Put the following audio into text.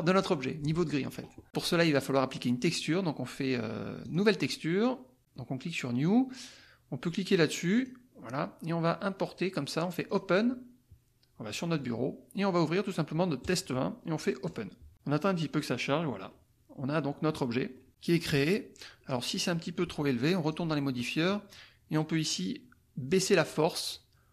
de notre objet, niveau de grille en fait. Pour cela, il va falloir appliquer une texture, donc on fait nouvelle texture, donc on clique sur New, on peut cliquer là-dessus, voilà, et on va importer comme ça, on fait Open, on va sur notre bureau, et on va ouvrir tout simplement notre test 1, et on fait Open. On attend un petit peu que ça charge, voilà. On a donc notre objet qui est créé. Alors si c'est un petit peu trop élevé, on retourne dans les modifieurs, et on peut ici baisser la force